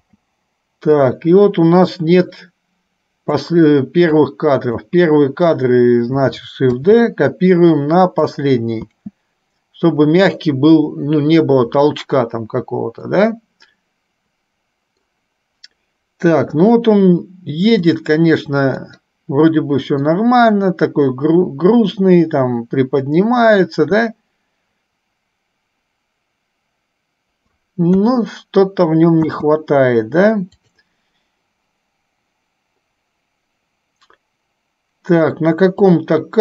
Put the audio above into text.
Так, и вот у нас нет первых кадров. Первые кадры, значит, Shift-D копируем на последний, чтобы мягкий был, ну, не было толчка там какого-то, да? Так, ну вот он едет, конечно, вроде бы все нормально, такой грустный, там приподнимается, да? Ну, что-то в нем не хватает, да? Так, на каком-то